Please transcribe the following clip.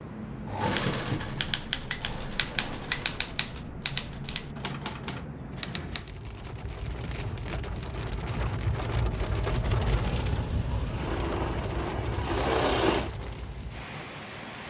(no speech)